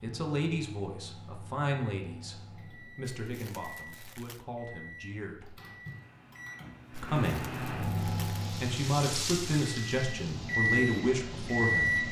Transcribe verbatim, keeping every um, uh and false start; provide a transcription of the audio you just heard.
It's a lady's voice, a fine lady's. Mister Higginbotham, who had called him, jeered. Come in. And she might have slipped in a suggestion or laid a wish before him.